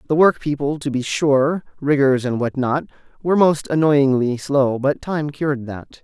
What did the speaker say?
The work people, to be sure, riggers and what not, were most annoyingly slow, but time cured that.